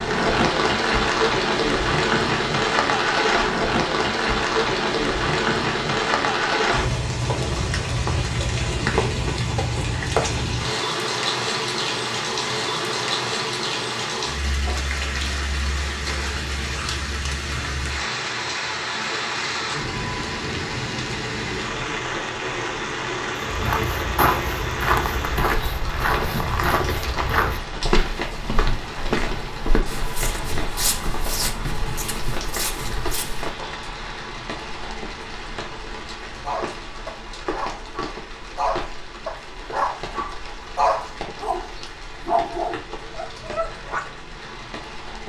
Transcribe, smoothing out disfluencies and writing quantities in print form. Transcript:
(no speech)